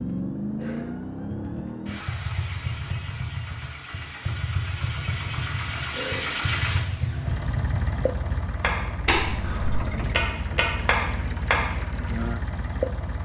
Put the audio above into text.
(no speech)